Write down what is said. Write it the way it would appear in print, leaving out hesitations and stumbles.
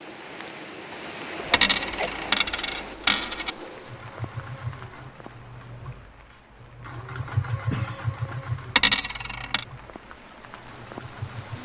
(no speech)